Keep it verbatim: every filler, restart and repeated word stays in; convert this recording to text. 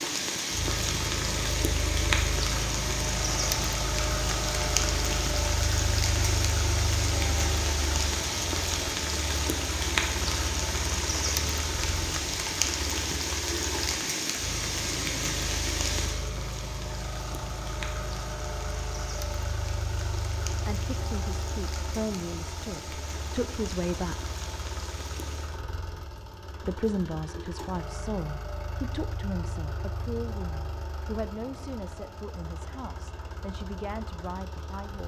And fixing his feet firmly in the stirrup, took his way back. The prison bars of his wife's soul, he took to himself a cruel woman who had no sooner set foot in his house than she began to ride the high horse